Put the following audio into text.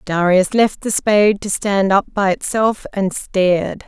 Darius left the spade to stand up by itself and stared.